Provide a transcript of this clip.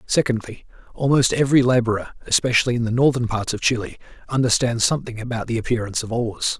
Secondly, almost every labourer, especially in the northern parts of Chile, understands something about the appearance of ores.